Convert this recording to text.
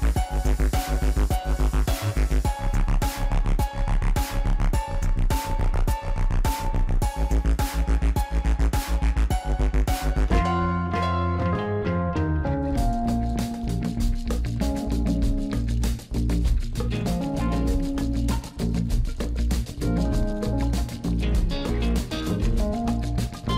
(no speech)